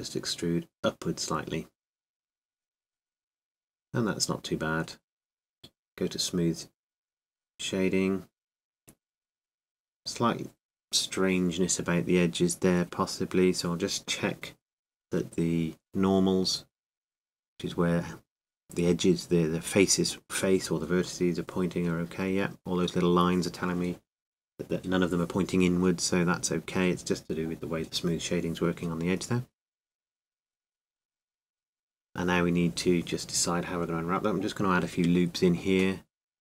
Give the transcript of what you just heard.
Just extrude upwards slightly. And that's not too bad. Go to smooth shading. Slight strangeness about the edges there possibly, so I'll just check that the normals, which is where the edges, the face or the vertices are pointing, are okay. Yeah, all those little lines are telling me that none of them are pointing inwards, so that's okay. It's just to do with the way the smooth shading's working on the edge there. And now we need to just decide how we're going to unwrap that. I'm just going to add a few loops in here